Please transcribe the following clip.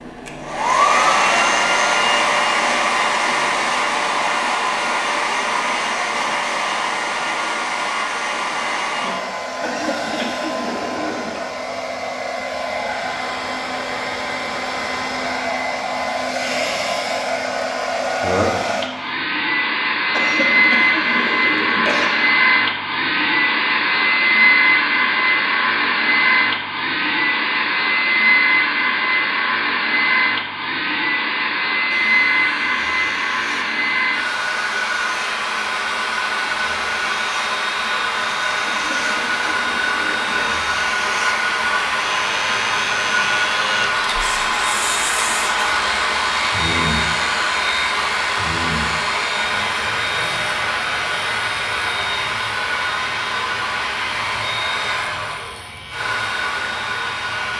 (no speech)